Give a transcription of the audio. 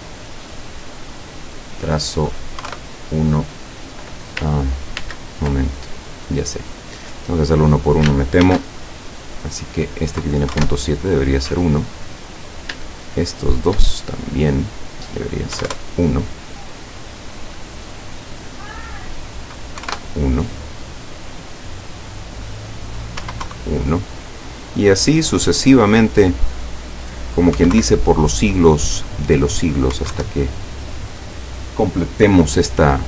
trazo 1, momento, ya sé, tengo que hacerlo uno por uno, me temo, así que este que tiene punto 7 debería ser 1, estos dos también deberían ser 1, 1, 1, y así sucesivamente, como quien dice, por los siglos de los siglos, hasta que completemos esta